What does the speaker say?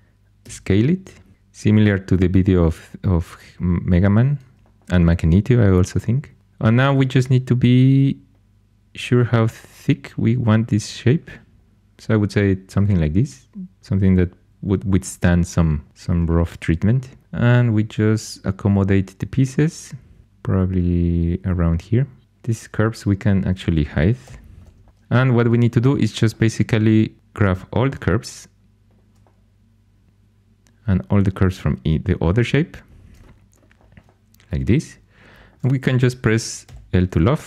scale it, similar to the video of Mega Man and Magneto, I also think. And now we just need to be sure how thick we want this shape. So I would say something like this, something that would withstand some rough treatment. And we just accommodate the pieces, probably around here. These curves we can actually hide. And what we need to do is just basically grab all the curves and all the curves from the other shape, like this. And we can just press L to loft